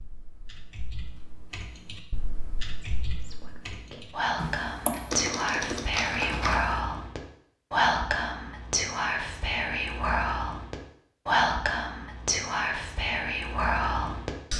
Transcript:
Welcome to our fairy world. Welcome to our fairy world. Welcome to our fairy world.